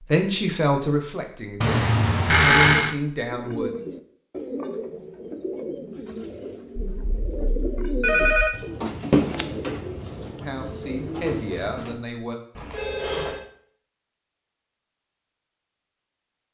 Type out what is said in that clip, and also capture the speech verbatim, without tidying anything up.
Then she fell to reflecting again, looking downward. House seemed heavier than they were.